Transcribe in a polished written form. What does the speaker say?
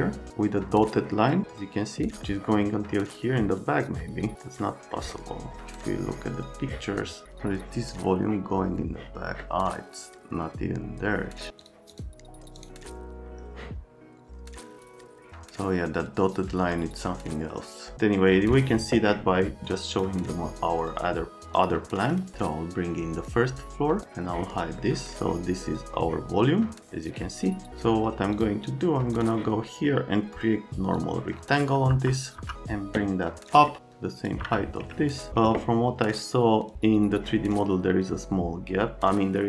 with a dotted line, as you can see, which is going until here in the back. Maybe that's not possible. If we look at the pictures, there is this volume going in the back. It's not even there actually. So yeah, that dotted line is something else. But anyway, we can see that by just showing them our other plan. So I'll bring in the first floor and I'll hide this. So this is our volume, as you can see. So what I'm going to do, I'm gonna go here and create normal rectangle on this and bring that up the same height of this. From what I saw in the 3D model, there is a small gap. I mean, there